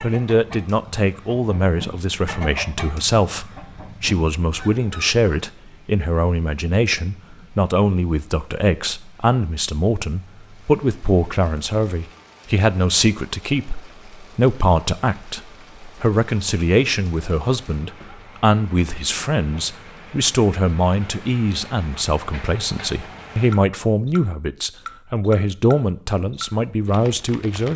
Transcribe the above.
Herlinda did not take all the merit of this reformation to herself. She was most willing to share it, in her own imagination, not only with Dr. X and Mr. Morton, but with poor Clarence Hervey. He had no secret to keep, no part to act. Her reconciliation with her husband, and with his friends, restored her mind to ease and self-complacency. He might form new habits, and where his dormant talents might be roused to exertion.